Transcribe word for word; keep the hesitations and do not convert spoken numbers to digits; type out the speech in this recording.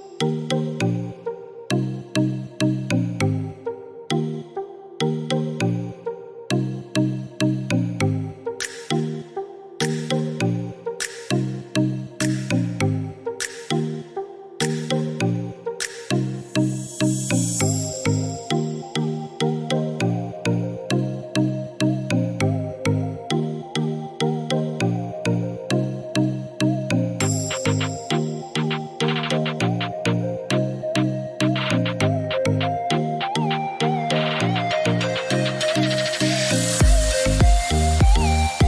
(no speech)